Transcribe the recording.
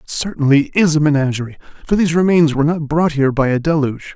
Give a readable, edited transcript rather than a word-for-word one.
certainly is a menagerie, for these remains were not brought here by a deluge.